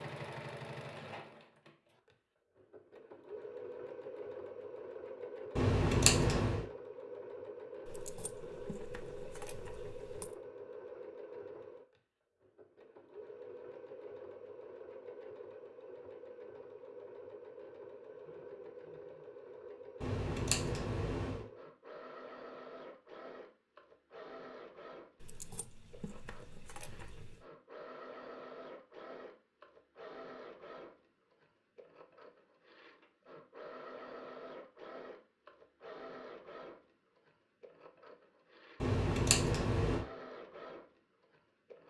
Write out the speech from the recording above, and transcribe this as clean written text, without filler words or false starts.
(no speech)